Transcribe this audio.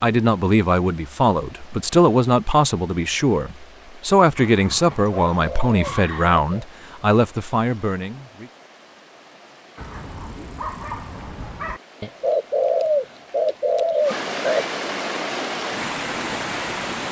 I did not believe I would be followed, but still it was not possible to be sure. So after getting supper, while my pony fed round, I left the fire burning.